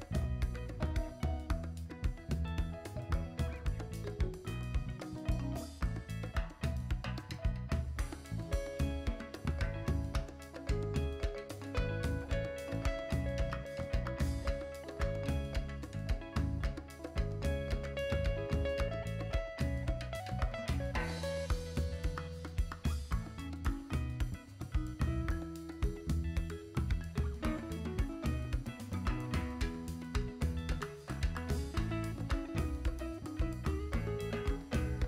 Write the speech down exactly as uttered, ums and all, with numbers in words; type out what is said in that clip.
(no speech)